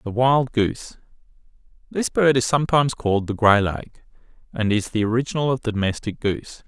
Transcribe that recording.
The wild goose. This bird is sometimes called the greylag, and is the original of the domestic goose.